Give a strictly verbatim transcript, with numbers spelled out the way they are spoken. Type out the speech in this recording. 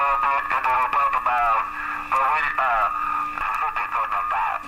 (no speech)